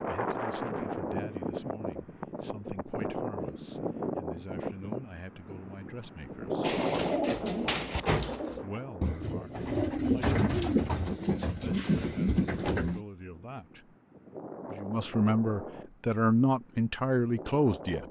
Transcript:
I had to do something for Daddy this morning, something quite harmless, and this afternoon I had to go to my dressmaker's. Well, Mark, of that. You must remember that are not entirely closed yet.